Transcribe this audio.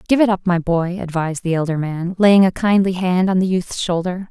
"Give it up, my boy," advised the elder man, laying a kindly hand on the youth's shoulder.